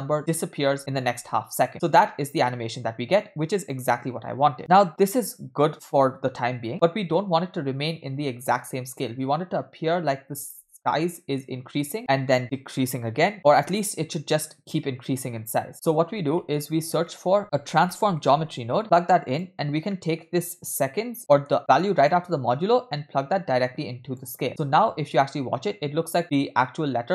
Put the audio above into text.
number disappears in the next half second. So that is the animation that we get, which is exactly what I wanted. Now this is good for the time being, but we don't want it to remain in the exact same scale. We want it to appear like this size is increasing and then decreasing again, or at least it should just keep increasing in size. So what we do is we search for a transform geometry node, plug that in, and we can take this seconds or the value right after the modulo and plug that directly into the scale. So now if you actually watch it, it looks like the actual letter